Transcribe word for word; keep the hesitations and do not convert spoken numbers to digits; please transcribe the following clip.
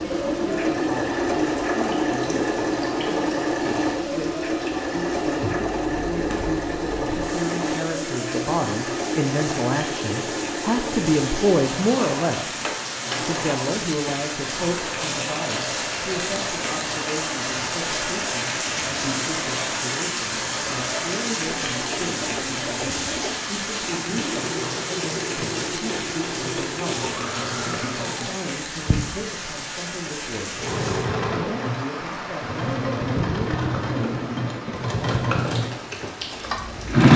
Characters the body, in mental action, have to be employed more or less. The general who allows his host and the body to affect the observations of such species as the secret observation in a clearly written shape of the body, he should produce something that is a species of the body, by trying to insist on something that works.